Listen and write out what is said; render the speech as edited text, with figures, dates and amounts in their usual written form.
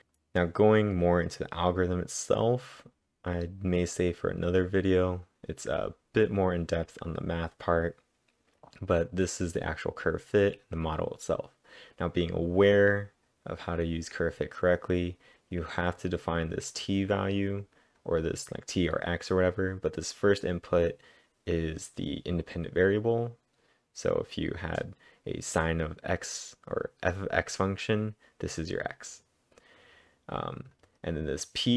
Now going more into the algorithm itself, I may say for another video, it's a bit more in depth on the math part, but this is the actual curve fit, the model itself. Now being aware of how to use curve fit correctly, you have to define this t value, or this like t or x or whatever, but this first input is the independent variable. So if you had a sine of x or f of x function, this is your x. And then this p